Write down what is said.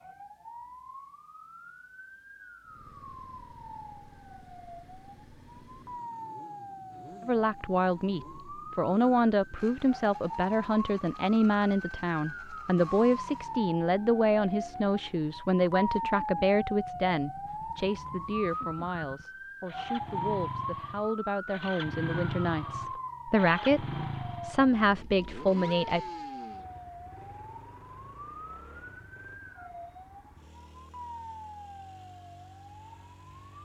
Never lacked wild meat, for Onawandah proved himself a better hunter than any man in the town, and the boy of 16 led the way on his snowshoes when they went to track a bear to its den, chase the deer for miles, or shoot the wolves that howled about their homes in the winter nights. The racket? Some half-baked fulminate at